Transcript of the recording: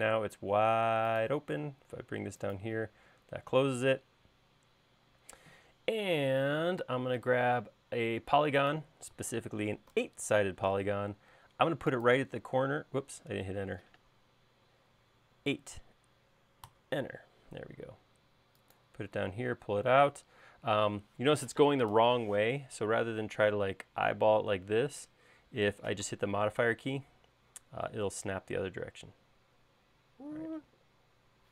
Now it's wide open. If I bring this down here, that closes it. And I'm going to grab a polygon, specifically an 8-sided polygon. I'm going to put it right at the corner. Whoops, I didn't hit enter. 8. Enter. There we go. Put it down here, pull it out. You notice it's going the wrong way. So rather than try to like eyeball it like this, if I just hit the modifier key, it'll snap the other direction. Right.